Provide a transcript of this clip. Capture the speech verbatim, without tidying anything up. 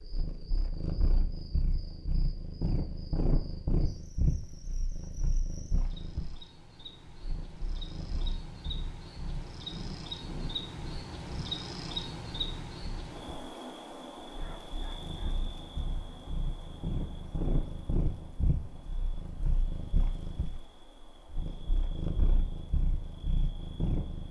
(no speech)